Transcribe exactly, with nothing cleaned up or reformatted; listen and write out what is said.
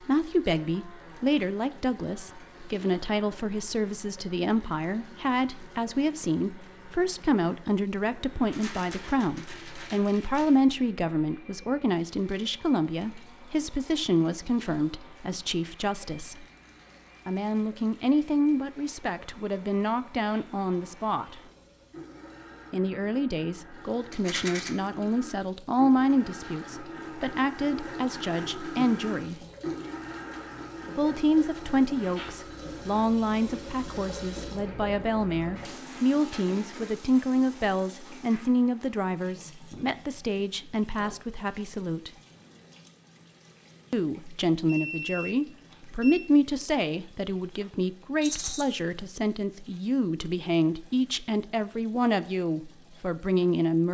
Matthew Begbie, later, like Douglas, given a title for his services to the Empire, had, as we have seen, first come out under direct appointment by the Crown, and when parliamentary government was organized in British Columbia, his position was confirmed as Chief Justice. A man looking anything but respect would have been knocked down on the spot. In the early days, gold commissioners not only settled all mining disputes, but acted as judge and jury. Bull teams of twenty yokes, long lines of pack horses led by a bell mare, mule teams with a tinkling of bells and singing of the drivers, met the stage and passed with happy salute. You, gentlemen of the jury, permit me to say that it would give me great pleasure to sentence you to be hanged, each and every one of you, for bringing in a murder.